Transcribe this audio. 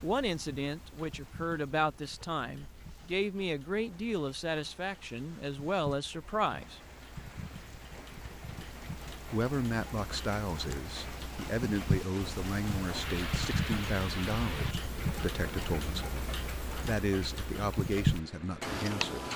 One incident, which occurred about this time, gave me a great deal of satisfaction as well as surprise. Whoever Matlock Styles is, he evidently owes the Langmore estate $16,000, the detective told us. That is, if the obligations have not been canceled.